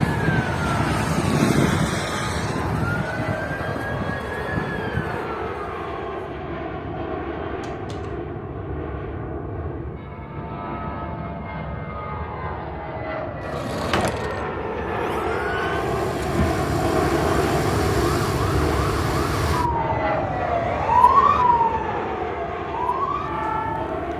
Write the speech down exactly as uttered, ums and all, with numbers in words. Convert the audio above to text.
(no speech)